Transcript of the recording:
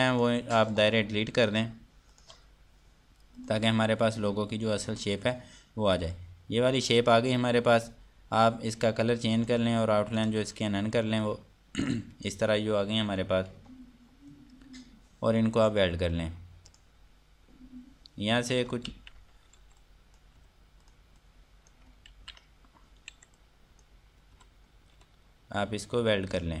वो आप दायरे डिलीट कर दें ताकि हमारे पास लोगो की जो असल शेप है वो आ जाए। ये वाली शेप आ गई हमारे पास। आप इसका कलर चेंज कर लें और आउटलाइन जो इसके नन कर लें वो इस तरह जो आ गई हमारे पास, और इनको आप ऐड कर लें। यहाँ से कुछ आप इसको वेल्ड कर लें।